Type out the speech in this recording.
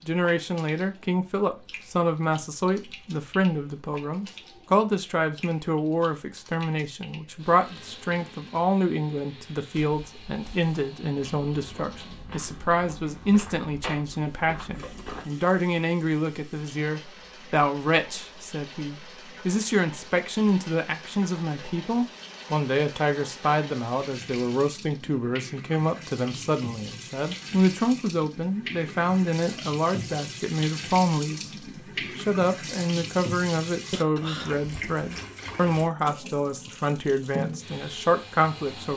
A generation later, King Philip, son of Massasoit, the friend of the Pilgrims, called his tribesmen to a war of extermination which brought the strength of all New England to the field and ended in his own destruction. His surprise was instantly changed into passion, and darting an angry look at the vizier, "Thou wretch," said he, "is this your inspection into the actions of my people?" One day a tiger spied them out as they were roasting tubers and came up to them suddenly and said, when the trunk was opened, they found in it a large basket made of palm leaves, shut up, and the covering of it sewed with red thread. Growing more hostile as the frontier advanced, and as sharp conflicts